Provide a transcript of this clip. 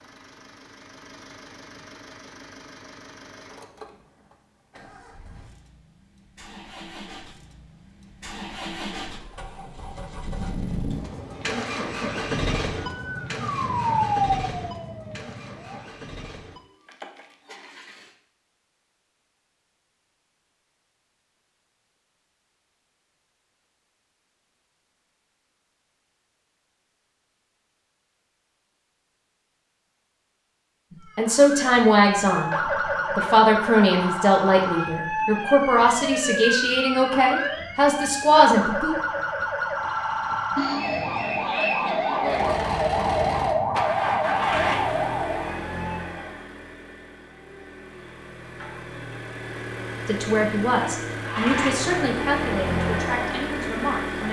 And so time wags on. The Father Cronian has dealt lightly here. Your corporosity satiating okay? How's the squaws and poo-poo? To where he was, and which was certainly calculated to attract anyone's remark.